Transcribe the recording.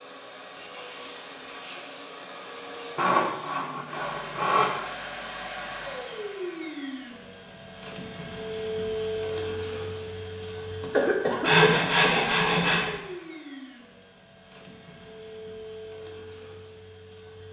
(no speech)